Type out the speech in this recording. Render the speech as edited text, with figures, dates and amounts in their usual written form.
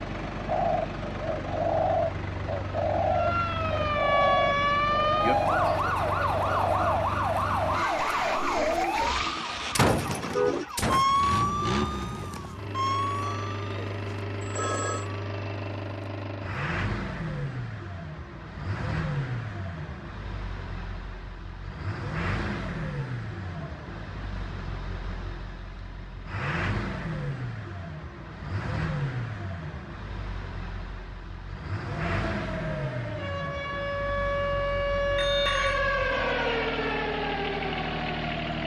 (no speech)